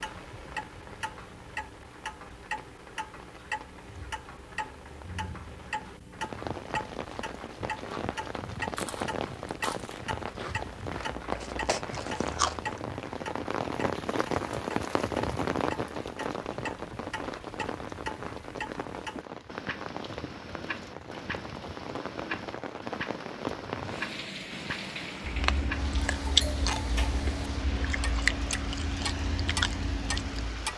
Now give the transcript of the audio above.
(no speech)